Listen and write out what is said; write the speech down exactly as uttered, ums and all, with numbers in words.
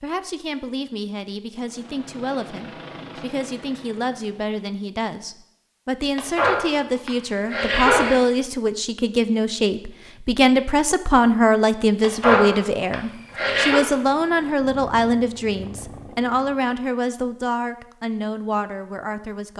Perhaps you can't believe me, Hetty, because you think too well of him. Because you think he loves you better than he does. But the uncertainty of the future, the possibilities to which she could give no shape, began to press upon her like the invisible weight of air. She was alone on her little island of dreams, and all around her was the dark, unknown water where Arthur was gone.